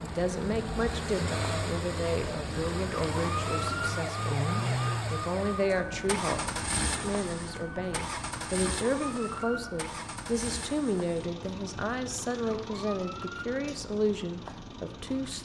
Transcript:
It doesn't make much difference whether they are brilliant or rich or successful. If only they are true hearts, Smirnans or Bane. But observing him closely, Mrs. Toomey noted that his eyes suddenly presented the curious illusion of two